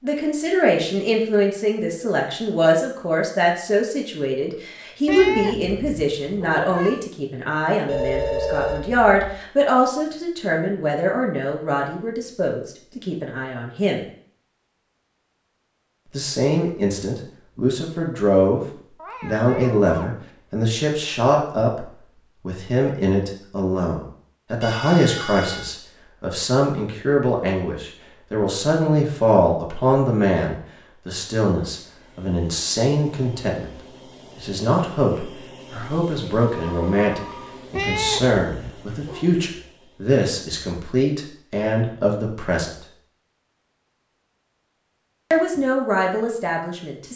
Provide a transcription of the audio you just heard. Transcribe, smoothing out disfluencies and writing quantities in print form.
The consideration influencing this selection was, of course, that so situated, he would be in position not only to keep an eye on the man from Scotland Yard, but also to determine whether or no Roddy were disposed to keep an eye on him. The same instant, Lucifer drove down a lever, and the ship shot up with him in it alone. At the highest crisis of some incurable anguish, there will suddenly fall upon the man the stillness of an insane contentment. It is not hope, for hope is broken and romantic and concerned with the future. This is complete and of the present. There was no rival establishment to